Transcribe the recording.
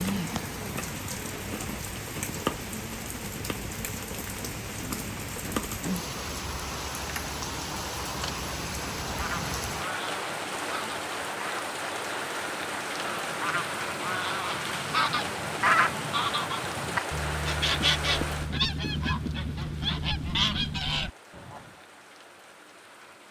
(no speech)